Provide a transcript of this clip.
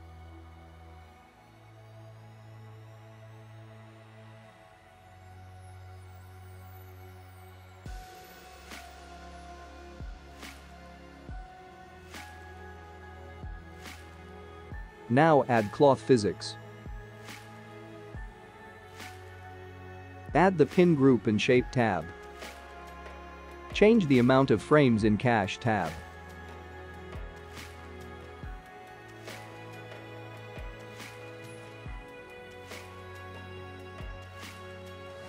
Now add cloth physics. Add the pin group and shape tab. Change the amount of frames in cache tab.